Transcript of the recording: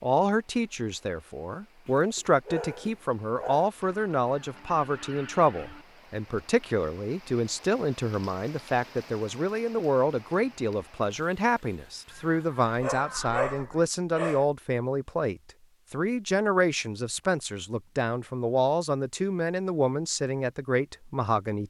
All her teachers, therefore, were instructed to keep from her all further knowledge of poverty and trouble, and particularly to instill into her mind the fact that there was really in the world a great deal of pleasure and happiness through the vines outside and glistened on the old family plate. 3 generations of Spencers looked down from the walls on the 2 men and the woman sitting at the great mahogany